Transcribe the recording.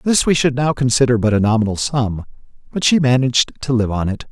This we should now consider but a nominal sum, but she managed to live on it.